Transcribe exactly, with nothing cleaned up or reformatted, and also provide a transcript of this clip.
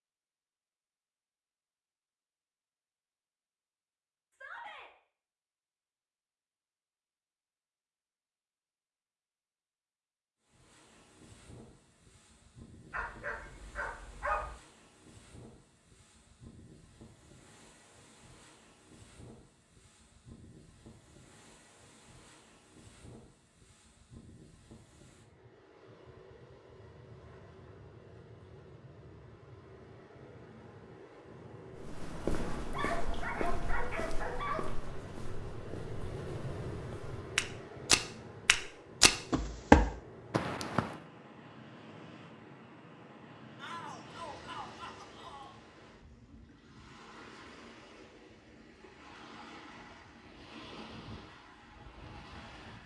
Stop it!